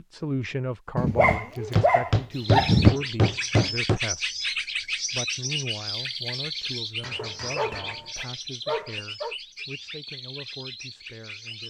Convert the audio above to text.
solution of carbolic is expected to rid the poor beasts of their pests. But meanwhile, one or two of them have rubbed off patches of hair, which they can ill afford to spare in this